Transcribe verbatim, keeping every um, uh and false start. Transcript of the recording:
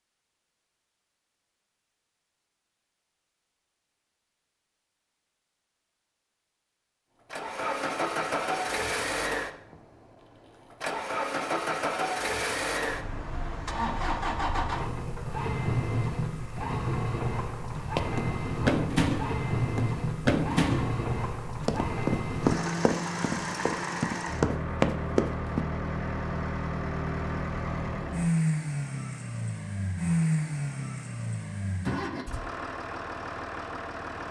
(no speech)